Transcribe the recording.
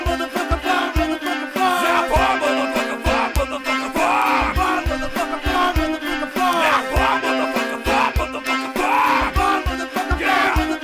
(no speech)